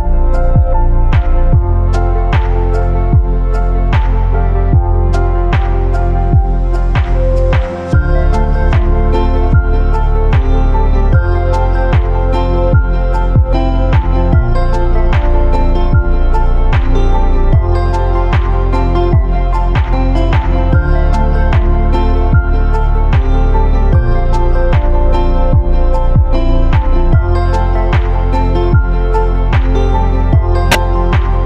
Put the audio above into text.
(no speech)